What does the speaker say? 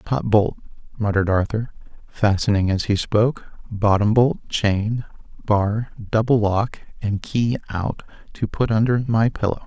"Top bolt," muttered Arthur, fastening as he spoke. "Bottom bolt, chain, bar, double lock, and key out to put under my pillow."